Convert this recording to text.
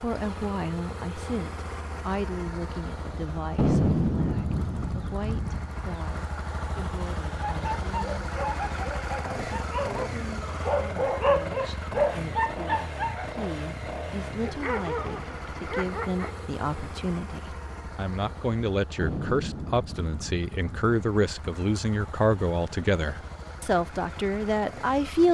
For a while I sit, idly looking at the device on the flag, the white flag embroidered on the He is little likely to give them the opportunity. I'm not going to let your cursed obstinacy incur the risk of losing your cargo altogether. Doctor, that I feel